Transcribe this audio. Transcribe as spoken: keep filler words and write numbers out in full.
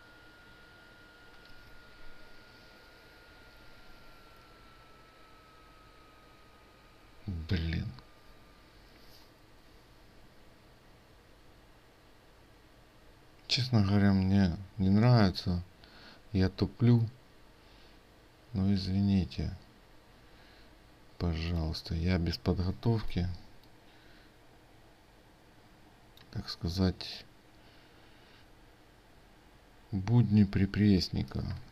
Блин. Честно говоря, мне не нравится. Я туплю. Ну извините. Пожалуйста, я без подготовки, так сказать, будни припресника.